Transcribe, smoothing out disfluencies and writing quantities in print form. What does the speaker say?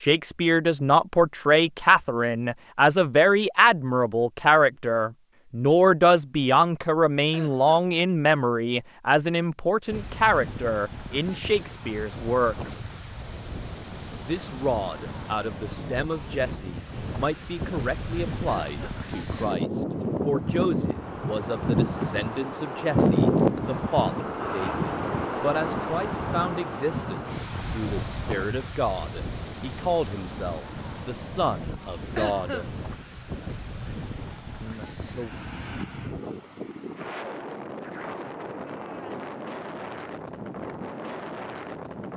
Shakespeare does not portray Catherine as a very admirable character, nor does Bianca remain long in memory as an important character in Shakespeare's works. This rod out of the stem of Jesse might be correctly applied to Christ, for Joseph was of the descendants of Jesse, the father of David. But as Christ found existence through the Spirit of God, he called himself the Son of God.